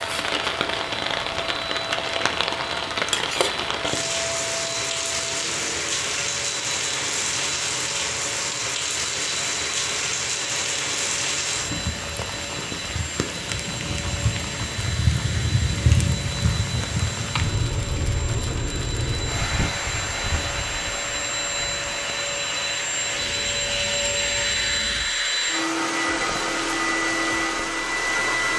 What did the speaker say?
(no speech)